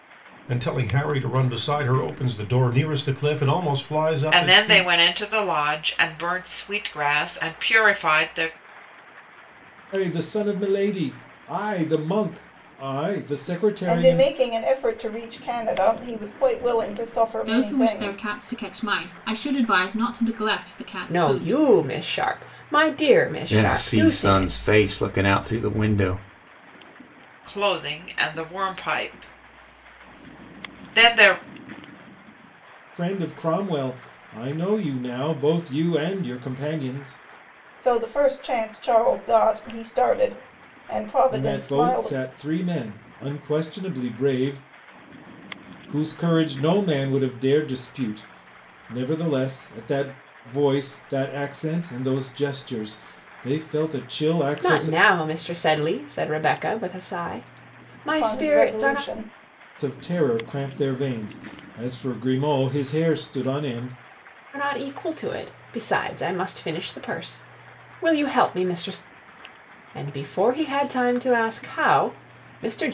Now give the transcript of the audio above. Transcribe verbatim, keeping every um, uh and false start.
and telling Harry to run beside her, opens the door nearest the cliff and almost flies up. And then they went into the lodge and burnt sweetgrass and purified the... Harry, the son of Milady. I, the monk. I, the secretary. And in making an effort to reach Canada, he was quite willing to suffer many things. Those who wish their cats to catch mice, I should advise not to neglect the cat's no, food. No, you, Miss Sharp. My dear Miss Sharp. Then I see Son's face looking out through the window. Clothing and the worm pipe. Then they're... Friend of Cromwell, I know you now, both you and your companions. So the first chance Charles got, he started. And Providence In that boat smiled. Sat three men, unquestionably brave, whose courage no man would have dared dispute. Nevertheless, at that voice, that accent, and those gestures, they felt a chill access... Not now, Mister Sedley, said Rebecca with a sigh. My Upon spirits are not... of terror cramped their veins. As for Grimaud, his hair stood on end. Are not equal to it. Besides, I must finish the purse. Will you help me, Mister... And before he had time to ask how, Mister